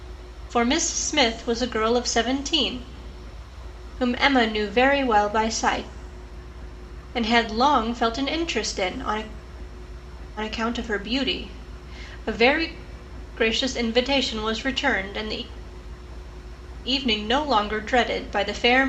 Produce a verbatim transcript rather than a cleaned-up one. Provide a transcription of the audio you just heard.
for Miss Smith was a girl of seventeen, whom Emma knew very well by sight, and had long felt an interest in on, on account of her beauty. A very gracious invitation was returned, and the evening no longer dreaded by the fair